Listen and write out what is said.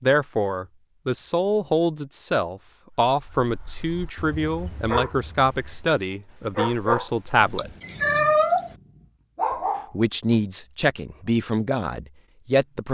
Therefore, the soul holds itself off from a too trivial and microscopic study of the universal tablet, which needs checking, be from God, yet the